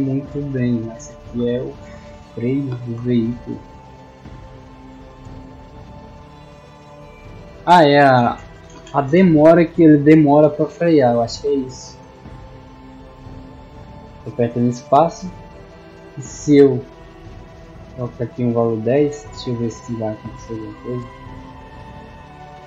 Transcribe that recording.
muito bem. Esse aqui é o freio do veículo. Ah, é a demora que ele demora para frear, eu acho que é isso. Eu aperto no espaço e se eu colocar aqui um valor 10, deixa eu ver se vai acontecer alguma coisa.